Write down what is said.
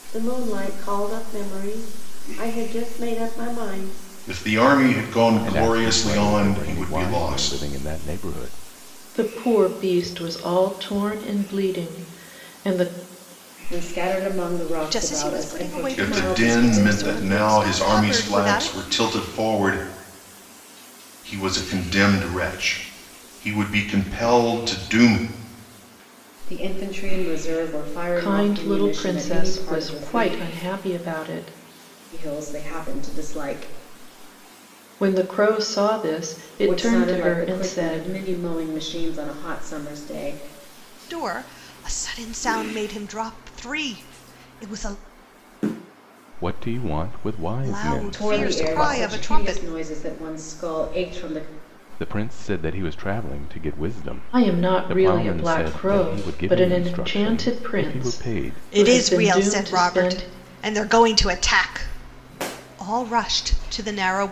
The moonlight called up memories. I had just made up my mind. If the army had gone gloriously on, he would be lost. Living in that neighborhood. The poor beast was all torn and bleeding, and we scattered among the rocks about us. If the din meant that now his army's flags were tilted forward, he was a condemned wretch. He would be compelled to doom. The infantry and reserve were firing. Kind little princess was quite unhappy about it. The hills they happened to dislike. When the crow saw this, it turned to her and said, "Many mowing machines on a hot summer's day." Door, a sudden sound made him drop 3. It was a "What do you want with wise men?" Fierce cry of a trumpet. Noises that one's skull ached from the. The prince said that he was traveling to get wisdom. I am not really a black crow, but an enchanted prince. If he were paid. It is real, said Robert, and they're going to attack. All rushed to the narrow